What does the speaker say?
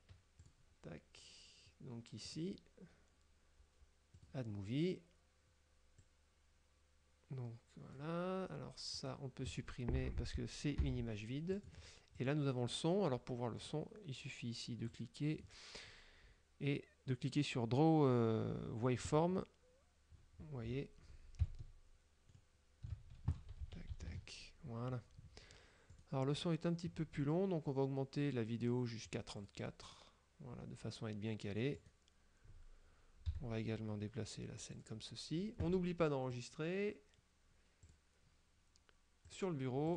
Tac. Donc ici, add movie. Donc voilà, alors ça on peut supprimer parce que c'est une image vide. Et là nous avons le son. Alors pour voir le son, il suffit ici de cliquer et de cliquer sur Draw Waveform. Vous voyez. Tac, tac, voilà. Alors le son est un petit peu plus long, donc on va augmenter la vidéo jusqu'à 34. Voilà, de façon à être bien calé. On va également déplacer la scène comme ceci. On n'oublie pas d'enregistrer sur le bureau.